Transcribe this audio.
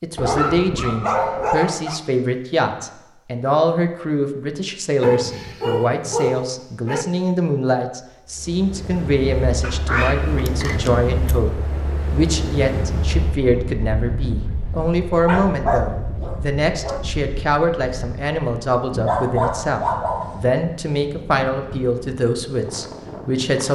It was the Daydream, Percy's favorite yacht, and all her crew of British sailors, her white sails, glistening in the moonlight, seemed to convey a message to Marguerite of joy and hope, which yet she feared could never be. Only for a moment, though. The next, she had cowered like some animal doubled up within itself, then to make a final appeal to those wits, which had so